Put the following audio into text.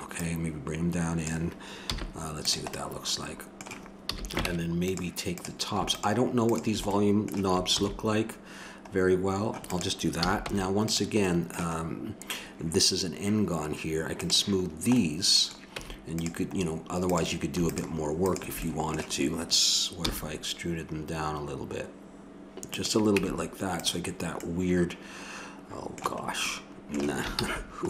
Okay, maybe bring them down in. Let's see what that looks like. And then maybe take the tops. I don't know what these volume knobs look like very well. I'll just do that. Now, once again, this is an N-Gon here. I can smooth these, and you could, you know, otherwise you could do a bit more work if you wanted to. What if I extruded them down a little bit? Just a little bit like that, so I get that weird, oh gosh, nah.